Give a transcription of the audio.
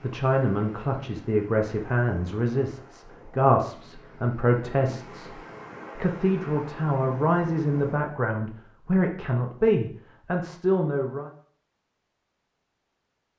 The Chinaman clutches the aggressive hands, resists, gasps, and protests. Cathedral tower rises in the background where it cannot be, and still no right.